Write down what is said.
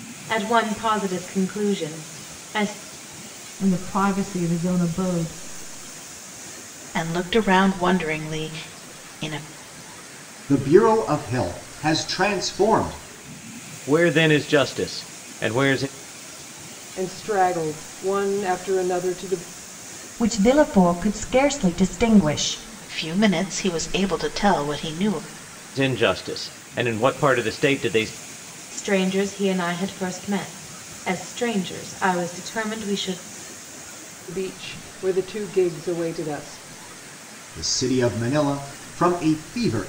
at one positive conclusion, in the privacy of his own abode, and looked around wonderingly The Bureau of Health has transformed. Where then is justice? And where is it? And straggled, one after another to the... which Villefort could scarcely distinguish. In a few minutes he was able to tell what he knew. Injustice. And in what part of the state did they... Strangers he and I had first met. As strangers, I was determined we should... The beach, where the 2 gigs awaited us. The city of Manila, from a fever